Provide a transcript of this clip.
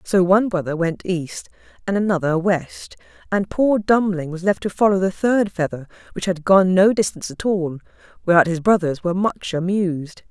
So one brother went east, and another west, and poor Dummling was left to follow the third feather, which had gone no distance at all, whereat his brothers were much amused.